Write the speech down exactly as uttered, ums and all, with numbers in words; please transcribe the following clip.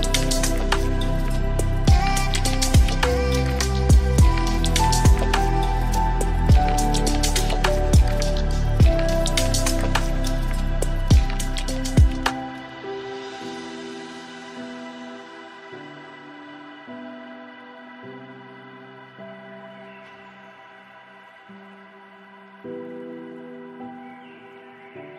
(no speech)